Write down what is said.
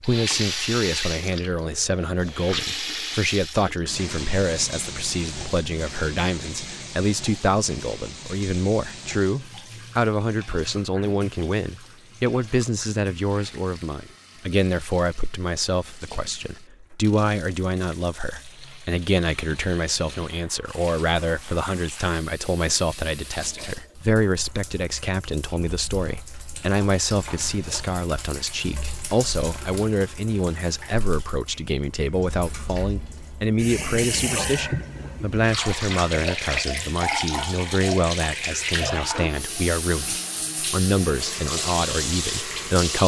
Quina seemed furious when I handed her only 700 golden, for she had thought to receive from Paris, as the perceived pledging of her diamonds, at least 2,000 golden, or even more. True, out of 100 persons, only one can win. Yet what business is that of yours or of mine? Again, therefore, I put to myself the question, do I or do I not love her? And again I could return myself no answer, or rather, for the 100th time, I told myself that I detested her. Very respected ex-captain told me the story, and I myself could see the scar left on his cheek. Also, I wonder if anyone has ever approached a gaming table without falling an immediate prey to superstition. But Blanche with her mother and her cousin, the Marquis, know very well that, as things now stand, we are ruined. On numbers, and on odd or even, and on color.